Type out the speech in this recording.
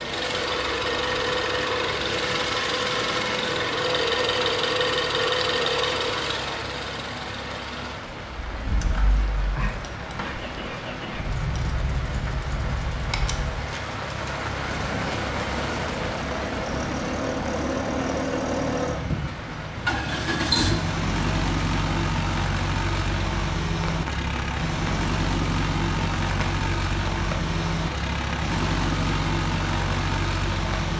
(no speech)